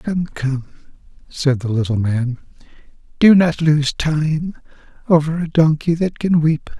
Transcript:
"Come, come," said the little man. "Do not lose time over a donkey that can weep.